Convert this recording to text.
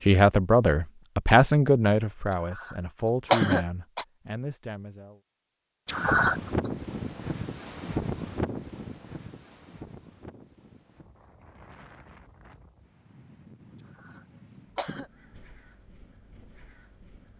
She hath a brother, a passing good knight of prowess, and a full true man, and this damosel...